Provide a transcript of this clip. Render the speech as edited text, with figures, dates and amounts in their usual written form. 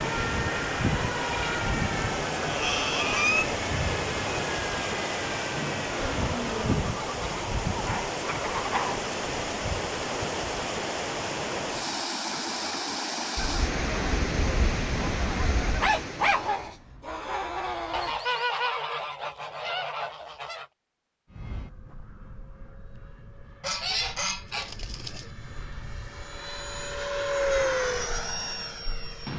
(no speech)